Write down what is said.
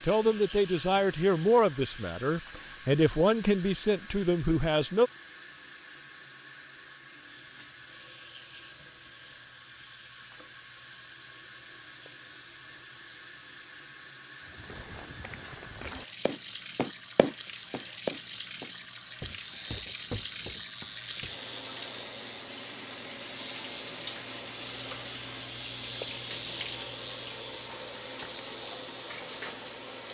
Tell them that they desire to hear more of this matter, and if one can be sent to them who has no